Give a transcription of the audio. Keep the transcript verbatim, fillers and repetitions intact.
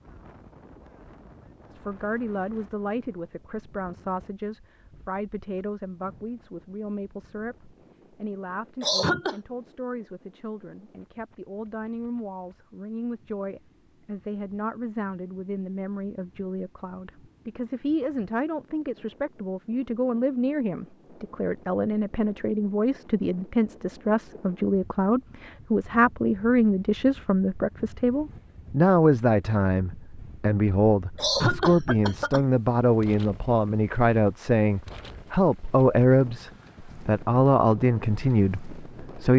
For Gardy Lud was delighted with the crisp brown sausages, fried potatoes, and buckwheats with real maple syrup, and he laughed and ate and told stories with the children, and kept the old dining room walls ringing with joy as they had not resounded within the memory of Julia Cloud. "Because if he isn't, I don't think it's respectable for you to go and live near him," declared Ellen in a penetrating voice, to the intense distress of Julia Cloud, who was happily hurrying the dishes from the breakfast table. "Now is thy time." And behold, a scorpion stung the Badawi in the palm, and he cried out, saying, "Help, O Arabs!" But Ala al Din continued, "So